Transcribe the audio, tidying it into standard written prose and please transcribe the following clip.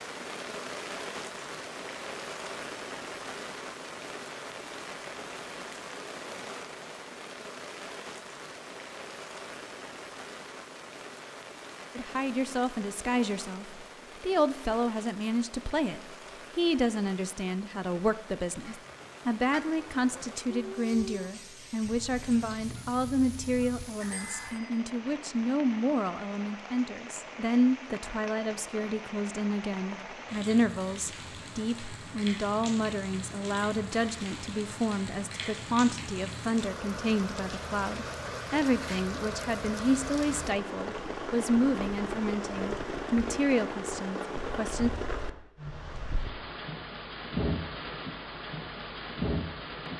Hide yourself and disguise yourself. The old fellow hasn't managed to play it. He doesn't understand how to work the business. A badly constituted grandeur, in which are combined all the material elements and into which no moral element enters. Then the twilight obscurity closed in again. At intervals, deep and dull mutterings allowed a judgment to be formed as to the quantity of thunder contained by the cloud. Everything which had been hastily stifled was moving and fermenting. Material questions.